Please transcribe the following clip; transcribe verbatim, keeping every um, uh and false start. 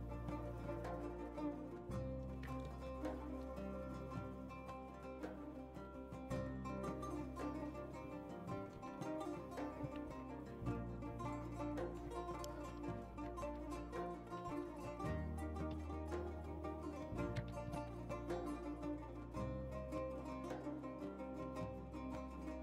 (no speech)